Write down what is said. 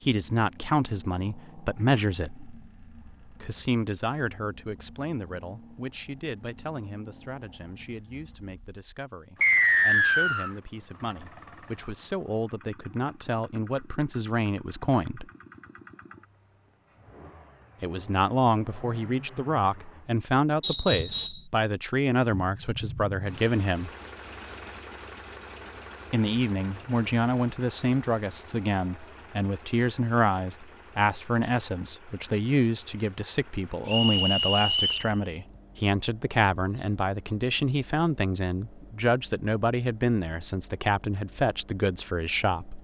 He does not count his money, but measures it. Cassim desired her to explain the riddle, which she did by telling him the stratagem she had used to make the discovery, and showed him the piece of money, which was so old that they could not tell in what prince's reign it was coined. It was not long before he reached the rock and found out the place by the tree and other marks which his brother had given him. In the evening, Morgiana went to the same druggists again, and with tears in her eyes, asked for an essence which they used to give to sick people only when at the last extremity. He entered the cavern, and by the condition he found things in, judged that nobody had been there since the captain had fetched the goods for his shop.